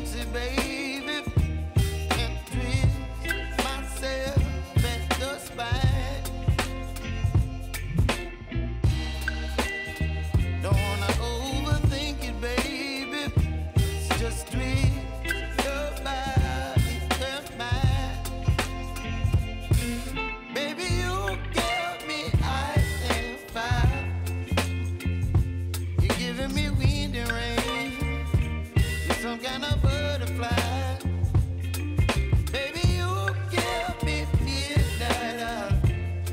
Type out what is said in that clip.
See, baby, and twist myself at the spine. Don't wanna overthink it, baby. It's just twist your body and mine. Baby, you give me ice and fire. You're giving me wind and rain. You're some kind of butterfly. Baby, you give me midnight.